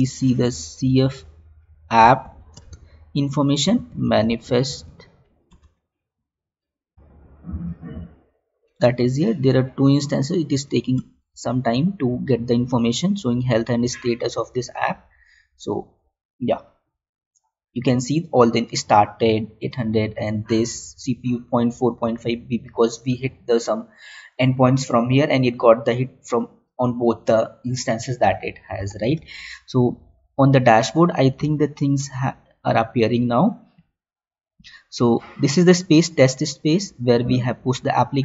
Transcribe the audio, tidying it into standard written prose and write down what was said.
see the CF app information manifest. That is here. There are 2 instances. It is taking some time to get the information showing health and status of this app. So yeah, you can see all the started 800 and this CPU 0.4.5B because we hit the some endpoints from here and it got the hit from on both the instances that it has, right? So on the dashboard, I think the things are appearing now. So this is the space, test space, where we have pushed the application.